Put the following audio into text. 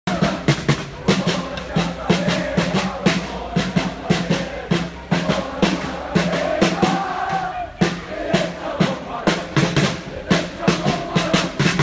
(no speech)